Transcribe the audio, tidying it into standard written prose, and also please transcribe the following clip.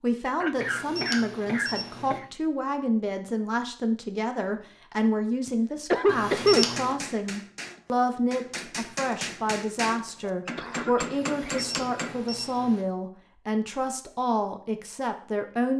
We found that some immigrants had caulked 2 wagon beds and lashed them together and were using this craft for crossing. Love knit afresh by disaster, were eager to start for the sawmill and trust all except their own